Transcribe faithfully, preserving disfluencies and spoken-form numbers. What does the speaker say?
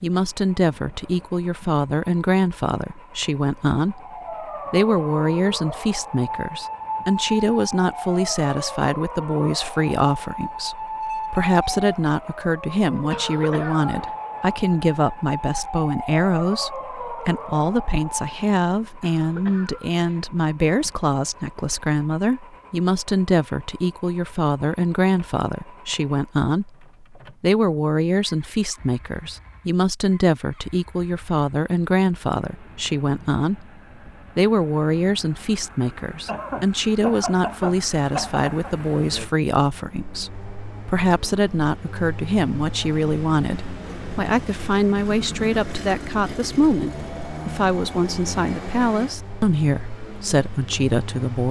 "You must endeavor to equal your father and grandfather," she went on. "They were warriors and feast-makers," and Cheetah was not fully satisfied with the boy's free offerings. Perhaps it had not occurred to him what she really wanted. "I can give up my best bow and arrows, and all the paints I have, and, and my bear's claws necklace, grandmother." "You must endeavor to equal your father and grandfather," she went on. "They were warriors and feast-makers." "You must endeavor to equal your father and grandfather," she went on. "They were warriors and feast-makers," and Cheetah was not fully satisfied with the boy's free offerings. Perhaps it had not occurred to him what she really wanted. "Why, I could find my way straight up to that cot this moment, if I was once inside the palace." "Down here," said Uncheetah to the boy.